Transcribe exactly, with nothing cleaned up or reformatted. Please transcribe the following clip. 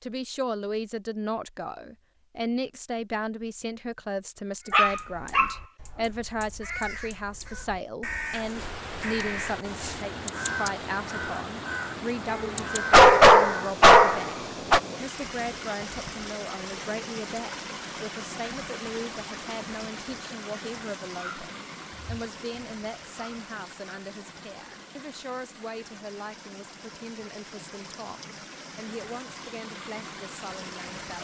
To be sure, Louisa did not go, and next day Bounderby sent her clothes to Mister Gradgrind, advertised his country house for sale, and, needing something to take his spite out upon, redoubled his efforts to rob the bank. Mister Gradgrind took the mill owner greatly aback, with a statement that Louisa had had no intention whatever of eloping, and was then in that same house and under his care. The surest way to her liking was to pretend an interest in Tom, and he at once began to flatter the sullen young fellow.